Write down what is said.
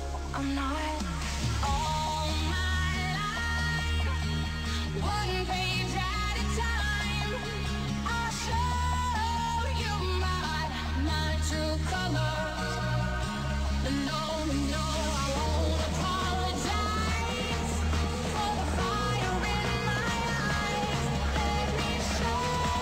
I'm not. All my life, one page at a time, I'll show you my true colors. No, I won't apologize for the fire in my eyes. Let me show